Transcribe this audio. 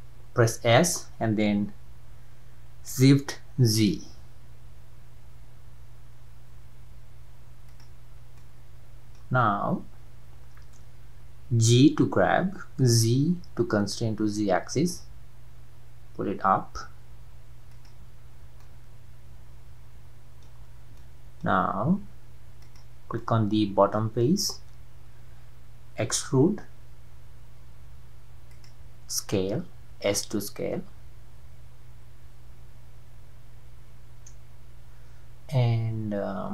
press S and then Shift G. Now G to grab, Z to constrain to Z axis, pull it up. Now click on the bottom face, extrude, scale, S to scale, and